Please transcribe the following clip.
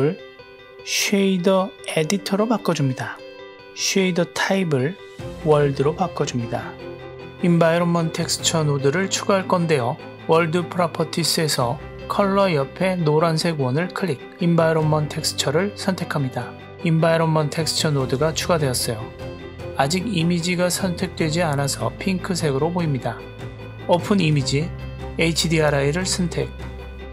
쉐이더 에디터로 바꿔줍니다. 쉐이더 타입을 월드로 바꿔줍니다. 인바이런먼트 텍스처 노드를 추가할 건데요. 월드 프로퍼티스에서 컬러 옆에 노란색 원을 클릭, 인바이런먼트 텍스처를 선택합니다. 인바이런먼트 텍스처 노드가 추가되었어요. 아직 이미지가 선택되지 않아서 핑크색으로 보입니다. 오픈 이미지 HDRI를 선택,